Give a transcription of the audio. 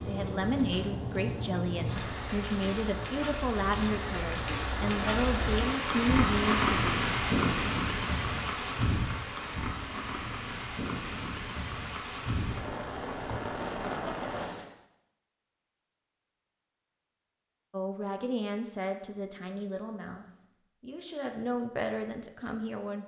They had lemonade with grape jelly in it, which made it a beautiful lavender color, and little baby teeny weeny piggies. Oh, Raggedy Ann said to the tiny little mouse, "You should have known better than to come here one